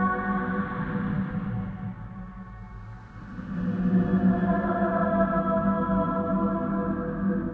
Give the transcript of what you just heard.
(no speech)